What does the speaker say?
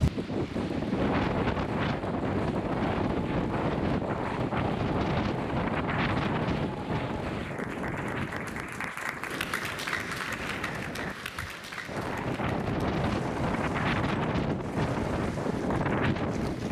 (no speech)